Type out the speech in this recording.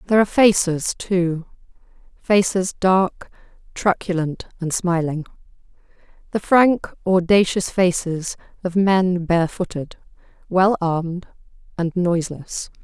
There are faces, too. Faces dark, truculent, and smiling. The frank, audacious faces of men barefooted, well-armed, and noiseless.